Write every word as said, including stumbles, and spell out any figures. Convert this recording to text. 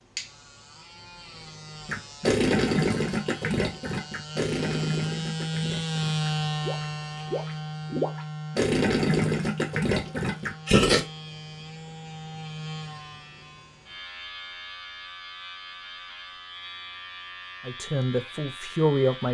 I turn the full fury of my